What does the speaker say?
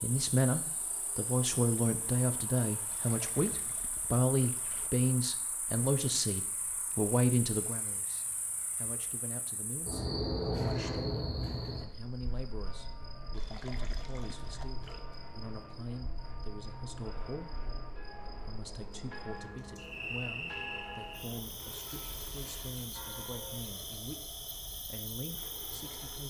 In this manner, the Viceroy learnt day after day how much wheat, barley, beans, and lotus seed were weighed into the granaries, how much given out to the mills, how much stolen, and how many labourers were pumped into the quarries for steel. When on a plain there was a hostile call, I must take 2 cords to beat it. Well, they formed a strip 3 strands of the great hand in width, and in length 60 paces.